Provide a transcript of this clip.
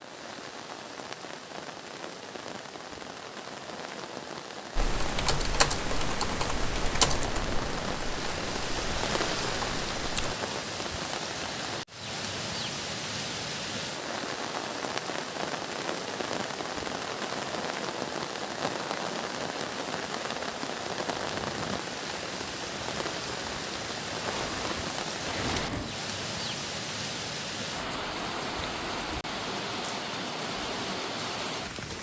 (no speech)